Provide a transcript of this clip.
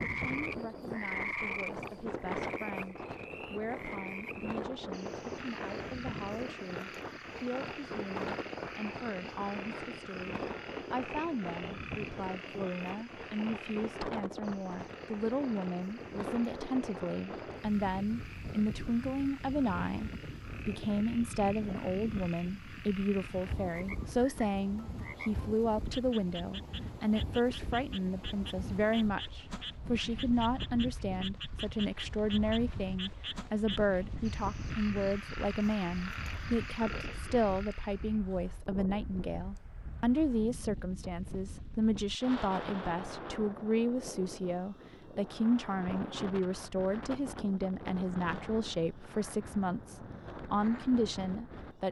Chang recognized the voice of his best friend, whereupon the magician took him out of the hollow tree, healed his wound, and heard all his history. "I found them," replied Florina, and refused to answer more. The little woman listened attentively, and then, in the twinkling of an eye, became, instead of an old woman, a beautiful fairy. So saying, he flew up to the window, and at first frightened the princess very much, for she could not understand such an extraordinary thing as a bird who talked in words like a man, yet kept still the piping voice of a nightingale. Under these circumstances, the magician thought it best to agree with Soussio that King Charming should be restored to his kingdom and his natural shape for 6 months, on condition that